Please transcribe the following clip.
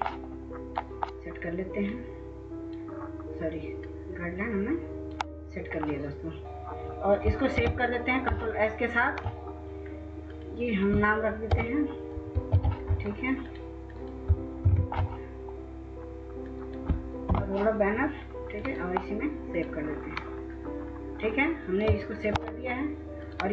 Set कर लेते हैं। सॉरी, गाइडलाइन हमने सेट कर लिया दोस्तों, और इसको सेव कर देते हैं Ctrl S के साथ। ये हम नाम रख देते हैं, ठीक है, और बैनर, ठीक है, और इसी में सेव कर देते हैं। ठीक है, हमने इसको सेव कर दिया है।